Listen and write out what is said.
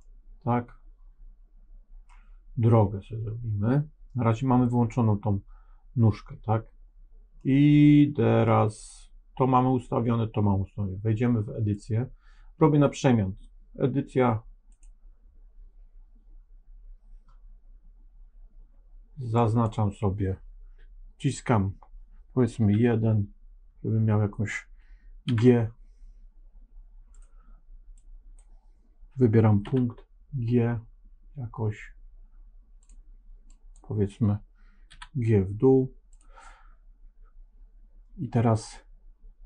tak, drogę sobie zrobimy. Na razie mamy wyłączoną tą nóżkę, tak, i teraz to mamy ustawione, to mamy ustawione. Wejdziemy w edycję, robię na przemian, edycja, zaznaczam sobie, wciskam powiedzmy 1, żeby miał jakąś G, wybieram punkt G, jakoś powiedzmy G w dół i teraz